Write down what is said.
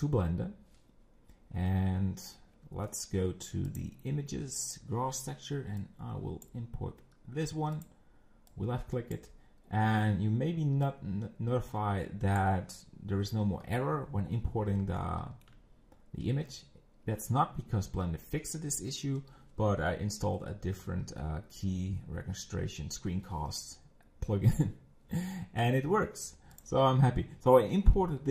to Blender, and let's go to the images, grass texture, and I will import this one. We left click it, and you may be not notified that there is no more error when importing the image. That's not because Blender fixed this issue, but I installed a different key registration screencast plugin and it works. So I'm happy. So I imported